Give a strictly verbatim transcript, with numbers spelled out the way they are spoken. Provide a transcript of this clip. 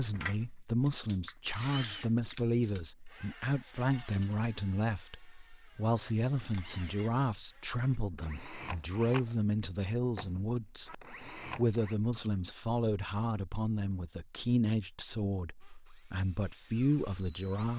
Presently, the Muslims charged the misbelievers and outflanked them right and left, whilst the elephants and giraffes trampled them and drove them into the hills and woods, whither the Muslims followed hard upon them with the keen-edged sword, and but few of the giraffes